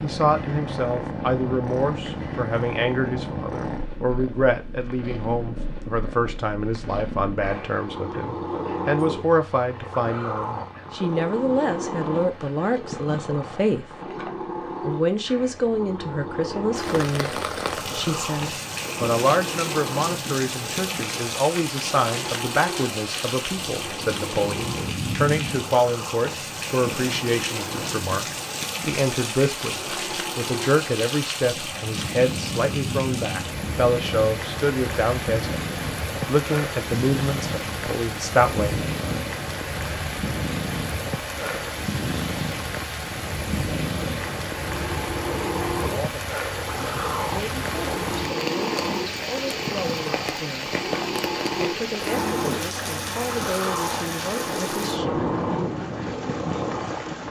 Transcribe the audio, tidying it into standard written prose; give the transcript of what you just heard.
He sought in himself either remorse for having angered his father, or regret at leaving home for the first time in his life on bad terms with him, and was horrified to find none. She nevertheless had learnt the lark's lesson of faith, and when she was going into her chrysalis grave, she said, "But a large number of monasteries and churches is always a sign of the backwardness of a people," said Napoleon, turning to Caulaincourt for appreciation of this remark. He entered briskly. With a jerk at every step and his head slightly thrown back, Balashëv stood with downcast eyes, looking at the movements of Napoleon's stout leg.